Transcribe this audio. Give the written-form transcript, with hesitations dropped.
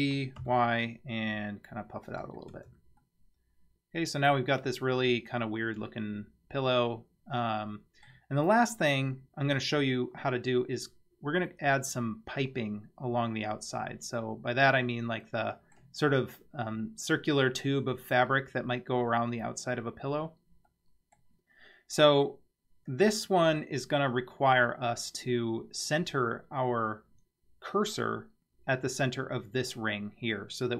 Y, and kind of puff it out a little bit. Okay, so now we've got this really kind of weird looking pillow. And the last thing I'm going to show you how to do is we're going to add some piping along the outside. So by that I mean like the sort of circular tube of fabric that might go around the outside of a pillow. So this one is going to require us to center our cursor at the center of this ring here so that